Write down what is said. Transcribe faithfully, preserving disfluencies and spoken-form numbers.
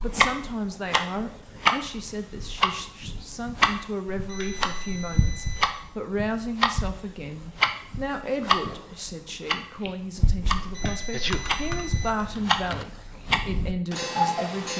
But sometimes they are. As she said this, she sh- sunk into a reverie for a few moments, but rousing herself again, "Now, Edward," said she, calling his attention to the prospect, "here is Barton Valley," it ended, as every